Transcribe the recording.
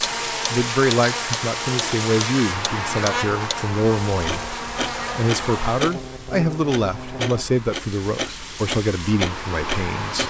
Midbury Light has not been the same way as you, being sent up here from Lower Moyne. And as for powder, I have little left. I must save that for the roast, or shall get a beating for my pains.